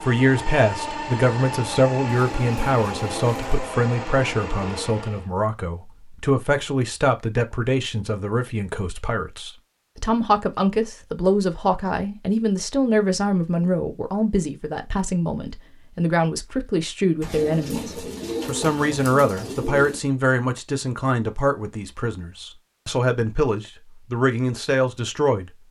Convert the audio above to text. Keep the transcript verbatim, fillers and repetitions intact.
For years past, the governments of several European powers have sought to put friendly pressure upon the Sultan of Morocco to effectually stop the depredations of the Riffian coast pirates. The tomahawk of Uncas, the blows of Hawkeye, and even the still nervous arm of Monroe were all busy for that passing moment, and the ground was quickly strewed with their enemies. For some reason or other, the pirates seemed very much disinclined to part with these prisoners. The vessel had been pillaged, the rigging and sails destroyed,